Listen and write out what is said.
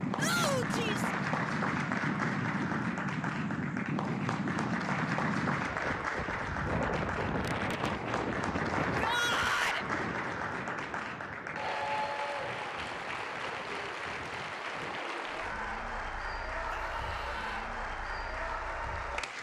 Oh, jeez!